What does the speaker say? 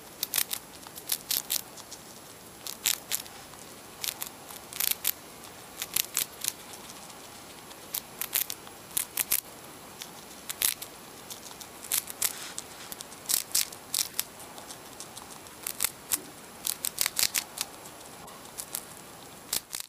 (no speech)